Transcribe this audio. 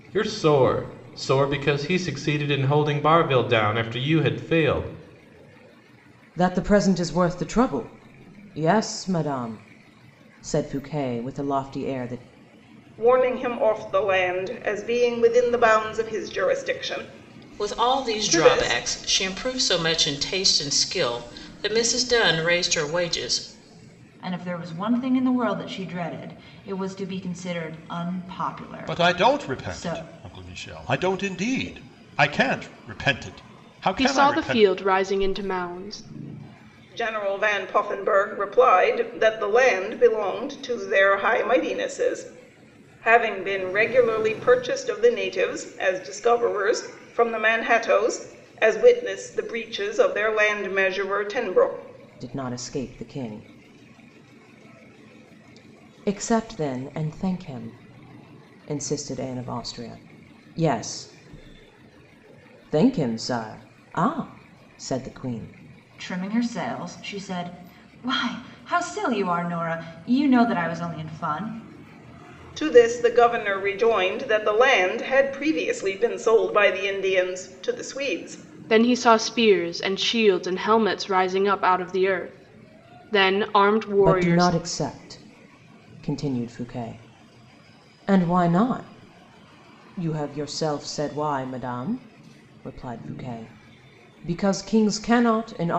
You're sore. Sore because he succeeded in holding Barville down after you had failed. That the present is worth the trouble? Yes, madame, said Fouquet with a lofty air that... warning him off the land as being within the bounds of his jurisdiction. With all these drawbacks, she improved so much in taste and skill that Mrs. Dunn raised her wages. And if there was one thing in the world that she dreaded, it was to be considered unpopular. But I don't repent it, Uncle Michel. I don't indeed. I can't repent it. How can I repent it? He saw the field rising into mounds. General Van Poffenburgh replied that the land belonged to their high mightinesses, having been regularly purchased of the natives as discoverers from the Manhattoes, as witness the breaches of their land measurer Tenbrook. Did not escape the king. Accept then and thank him, insisted Anne of Austria. Yes. Thank him, sire. Ah, said the queen. Trimming her sails, she said, Why, how silly you are, Nora. You know that I was only in fun. To this the governor rejoined that the land had previously been sold by the Indians to the Swedes. Then he saw spears and shields and helmets rising up out of the earth. Then armed warriors... But do not accept, continued Fouquet. And why not? You have yourself said why, madame, replied Fouquet. Because kings cannot, in